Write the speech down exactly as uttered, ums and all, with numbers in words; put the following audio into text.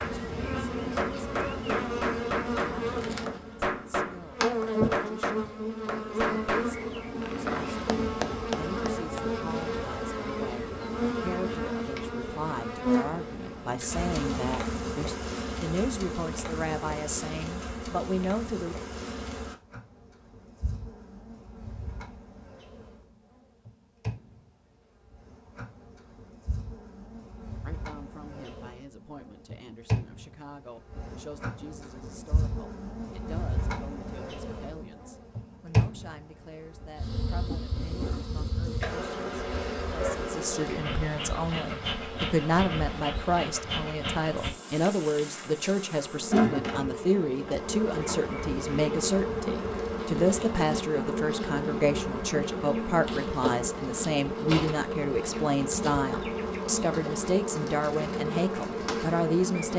Attenzione, competition is exhausting. Many proceeds to apologize for the way the character others replied to her argument by saying that there's, the news reports the rabbi as saying, but we know through the I found from him by his appointment to Anderson of Chicago shows that Jesus is historical. It does, but only to Episcopalians. When Mosheim declares that the prevalent opinion among early Christians Christ existed in appearance only, he could not have meant by Christ only a title. In other words, the church has proceeded on the theory that two uncertainties make a certainty. To this the pastor of the First Congregational Church at Oak Park replies in the same we do not care to explain style. Discovered mistakes in Darwin and Haeckel, but are these mistakes